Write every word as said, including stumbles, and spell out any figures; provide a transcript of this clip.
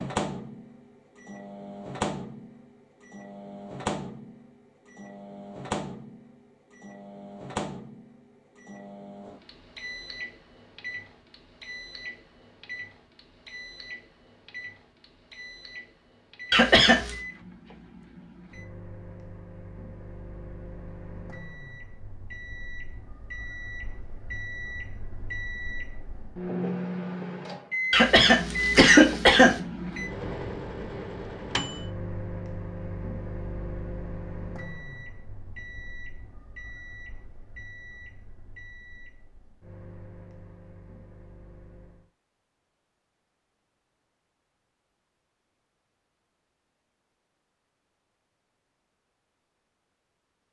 (no speech)